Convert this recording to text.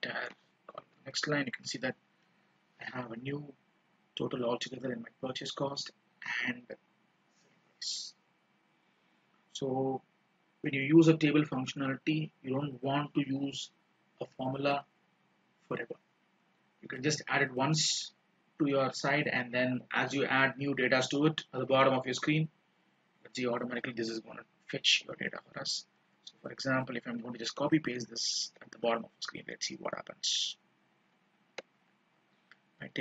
tab. Next line, you can see that I have a new total altogether in my purchase cost and price. So when you use a table functionality, you don't want to use a formula forever. You can just add it once to your side, and then as you add new data to it at the bottom of your screen, let's see, automatically this is going to fetch your data for us. So for example, if I'm going to just copy paste this at the bottom of the screen, let's see what happens.